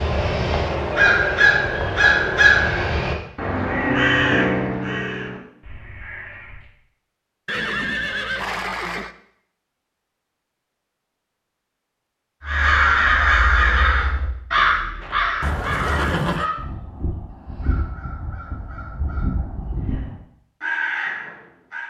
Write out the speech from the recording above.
(no speech)